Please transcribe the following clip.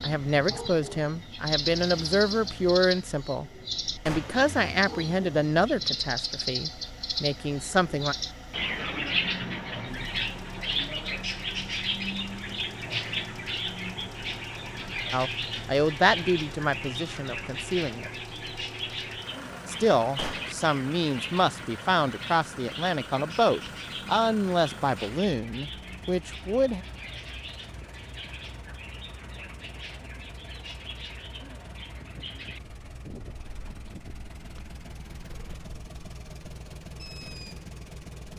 I have never exposed him. I have been an observer, pure and simple. And because I apprehended another catastrophe, making something like... I owed that duty to my position of concealing it. Still, some means must be found to cross the Atlantic on a boat, unless by balloon, which would...